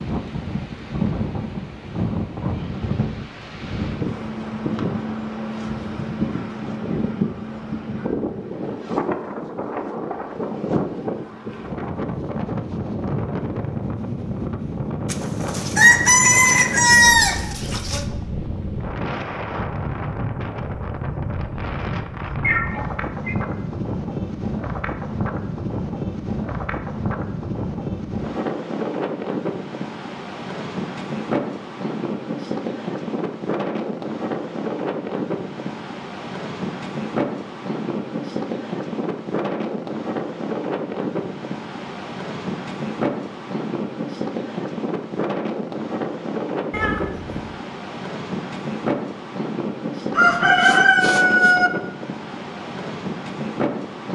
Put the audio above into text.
(no speech)